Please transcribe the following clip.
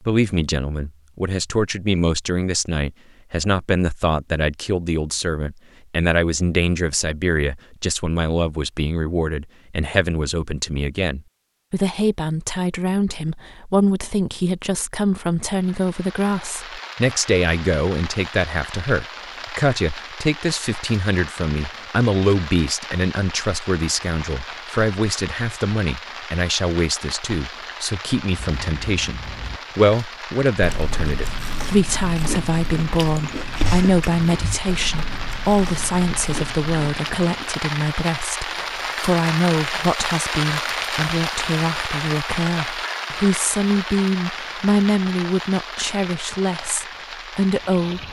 Believe me, gentlemen, what has tortured me most during this night has not been the thought that I'd killed the old servant, and that I was in danger of Siberia just when my love was being rewarded and heaven was open to me again. With a hayband tied around him, one would think he had just come from turning over the grass. Next day I go and take that half to her. Katya, take this 1,500 from me. I'm a low beast and an untrustworthy scoundrel, for I've wasted half the money, and I shall waste this too, so keep me from temptation. Well, what of that alternative? 3 times have I been born. I know by meditation. All the sciences of the world are collected in my breast, for I know what has been and what hereafter will occur. Whose sunny beam my memory would not cherish less, and oh,